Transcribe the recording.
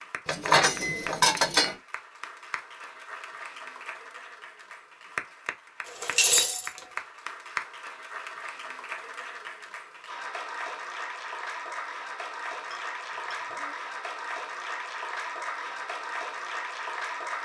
(no speech)